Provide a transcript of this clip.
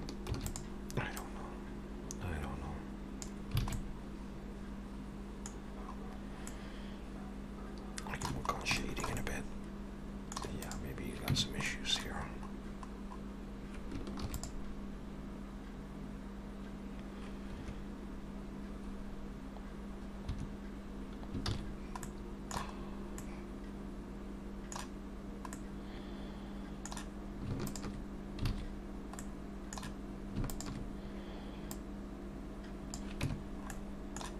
I don't know. I can work on shading in a bit. Yeah, maybe you got some issues here.